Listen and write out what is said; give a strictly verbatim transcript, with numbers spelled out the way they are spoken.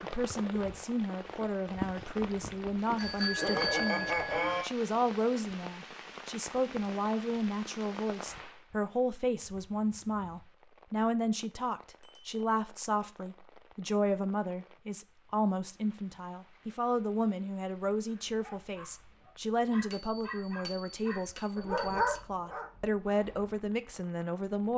A person who had seen her a quarter of an hour previously would not have understood the change. She was all rosy now. She spoke in a lively and natural voice. Her whole face was one smile. Now and then she talked, she laughed softly. The joy of a mother is almost infantile. He followed the woman who had a rosy, cheerful face. She led him to the public room where there were tables covered with waxed cloth. Better wed over the mixen than over the moor.